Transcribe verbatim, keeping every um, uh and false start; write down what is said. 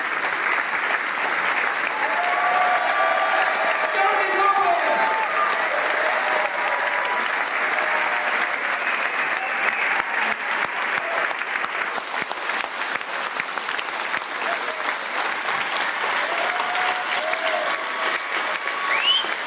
(no speech)